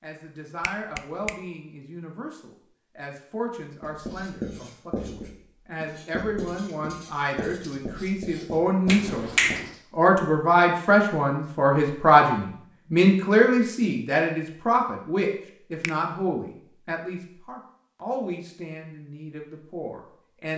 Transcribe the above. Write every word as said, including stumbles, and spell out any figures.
As the desire of well being is universal, as fortunes are slender or fluctuating, as everyone wants either to increase his own resources or to provide fresh ones for his progeny, men clearly see that it is profit which, if not wholly, at least partly, always stands in need of the poor, and